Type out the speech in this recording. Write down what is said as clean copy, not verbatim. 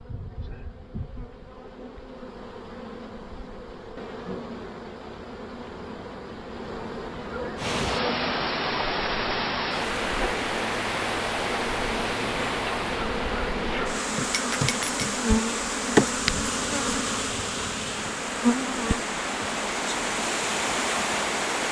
(no speech)